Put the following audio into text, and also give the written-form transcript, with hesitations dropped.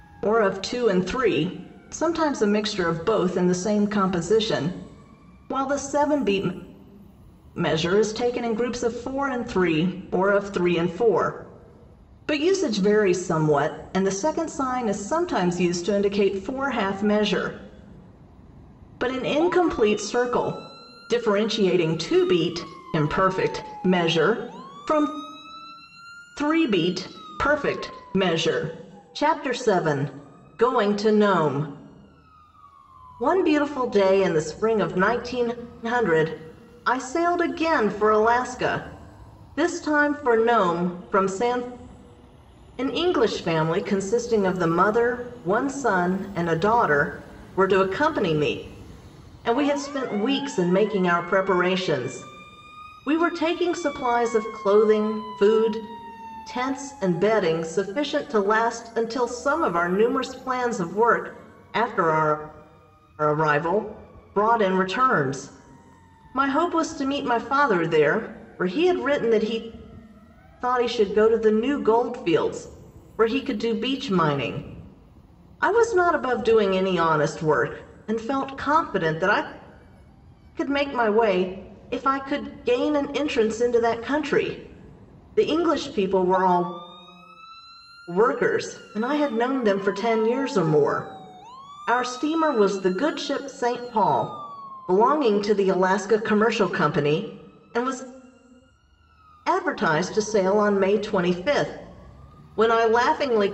or of 2 and 3, sometimes a mixture of both in the same composition, while the 7-beat measure is taken in groups of 4 and 3, or of 3 and 4. But usage varies somewhat, and the second sign is sometimes used to indicate 4/2 measure. But an incomplete circle, differentiating 2-beat, imperfect, measure from 3-beat, perfect, measure. Chapter 7, Going to Nome. One beautiful day in the spring of 1900, I sailed again for Alaska, this time for Nome from An English family consisting of the mother, 1 son, and a daughter were to accompany me, and we had spent weeks in making our preparations. We were taking supplies of clothing, food, tents, and bedding sufficient to last until some of our numerous plans of work after our arrival brought in returns. My hope was to meet my father there, for he had written that he thought he should go to the new gold fields, where he could do beach mining. I was not above doing any honest work, and felt confident that I could make my way if I could gain an entrance into that country. The English people were all workers, and I had known them for 10 years or more. Our steamer was the good ship St. Paul, belonging to the Alaska Commercial Company, and was advertised to sail on May 25th, when I laughingly